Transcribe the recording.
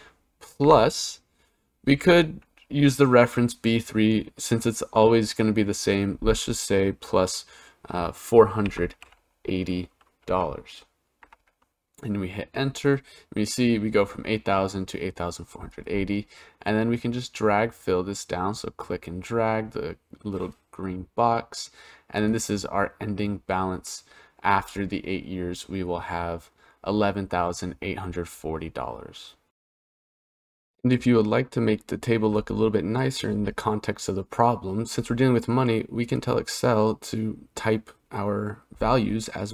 plus we could use the reference B3 since it's always going to be the same. Let's just say plus $480. And we hit enter, and we see we go from 8,000 to 8,480, and then we can just drag fill this down. So click and drag the little green box, and then this is our ending balance. After the 8 years, we will have $11,840. And if you would like to make the table look a little bit nicer in the context of the problem, since we're dealing with money, we can tell Excel to type our values as